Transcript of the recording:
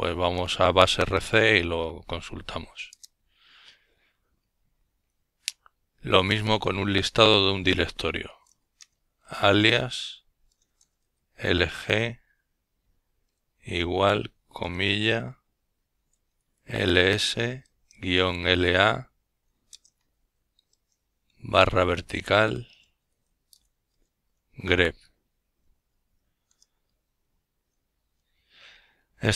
pues vamos a base.rc y lo consultamos. Lo mismo con un listado de un directorio. Alias lg igual comilla ls-la barra vertical grep.